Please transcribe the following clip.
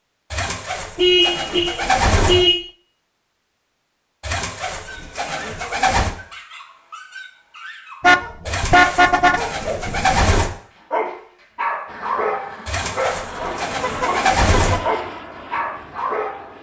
(no speech)